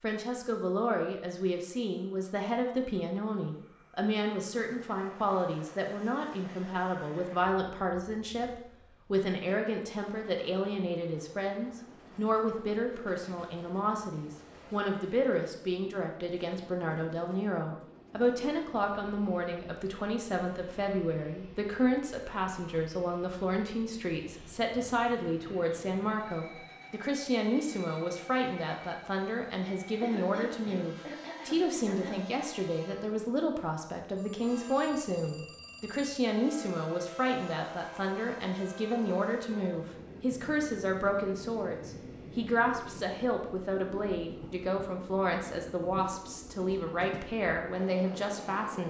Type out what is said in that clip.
Francesco Valori, as we have seen, was the head of the Piagnoni, a man with certain fine qualities that were not incompatible with violent partisanship, with an arrogant temper that alienated his friends, nor with bitter personal animosities, one of the bitterest being directed against Bernardo del Nero. About 10 o'clock on the morning of the 27th of February, the currents of passengers along the Florentine streets set decidedly towards San Marco. The Cristianissimo was frightened at that thunder and has given the order to move. Tito seemed to think yesterday that there was little prospect of the king's going soon. The Cristianissimo was frightened at that thunder and has given the order to move. His curses are broken swords. He grasps a hilt without a blade, to go from Florence as the wasps to leave a ripe pear when they have just fastened